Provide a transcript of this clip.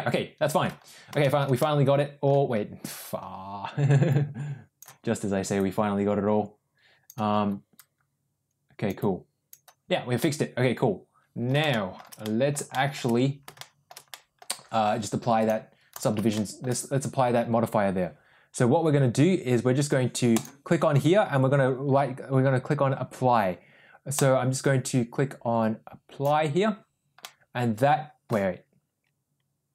Okay, that's fine. Okay, we finally got it. Oh, wait. Just as I say, we finally got it all. Okay, cool. Yeah, we fixed it. Okay, cool. Now, let's actually just apply that subdivisions. Let's apply that modifier there. So what we're going to do is we're just going to click on here and we're going to click on apply. So I'm just going to click on apply here, and that, wait.